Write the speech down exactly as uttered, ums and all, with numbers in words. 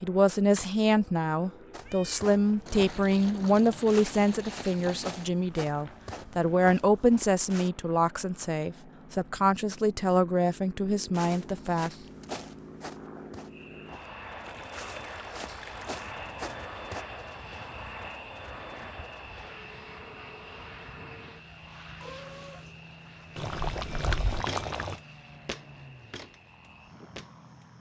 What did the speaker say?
It was in his hand now, those slim, tapering, wonderfully sensitive fingers of Jimmie Dale that were an open sesame to locks and safe, subconsciously telegraphing to his mind the fact